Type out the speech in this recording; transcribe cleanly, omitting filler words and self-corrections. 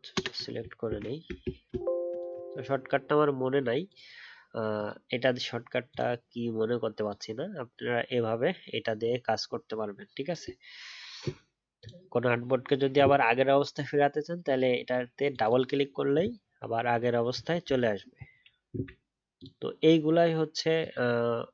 Select করে নেই। তো শর্টকাটটা আমার মনে নাই, এটা শর্টকাটটা কি মনে করতে পারছি না। আপনারা এভাবে এটা দিয়ে কাজ করতে পারবেন, ঠিক আছে। কোন আর্টবোর্ডকে যদি আবার আগের অবস্থায় ফেরাতে চান তাহলে এটাতে ডাবল ক্লিক করলেই আবার আগের অবস্থায় চলে আসবে। তো এইগুলাই হচ্ছে